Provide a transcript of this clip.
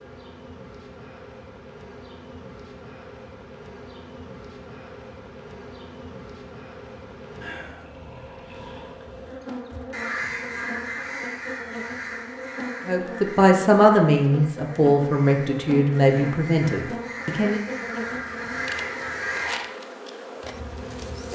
Hope that by some other means a fall from rectitude may be prevented.